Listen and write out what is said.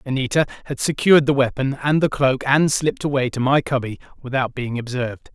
Anita had secured the weapon and the cloak and slipped away to my cubby without being observed.